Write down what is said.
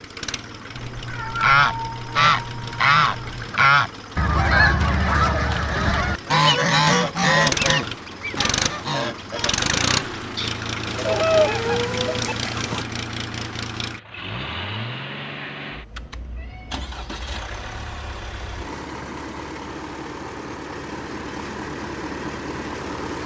(no speech)